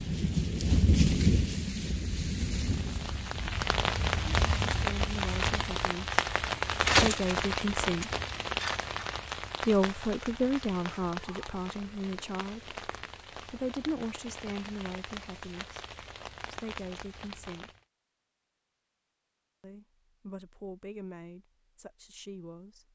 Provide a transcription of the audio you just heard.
Okay, we can see. The old folk were very downhearted at parting from their child, but they did not wish to stand in the way of their happiness, so they gave their consent. But a poor beggar maid, such as she was,